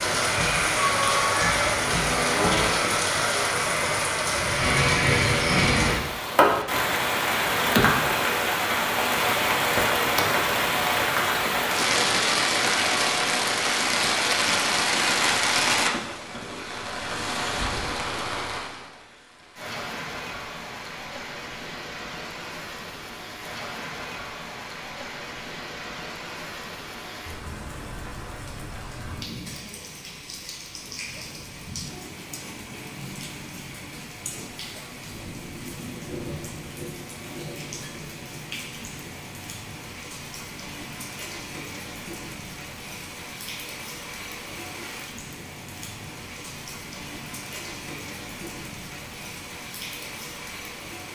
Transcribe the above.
(no speech)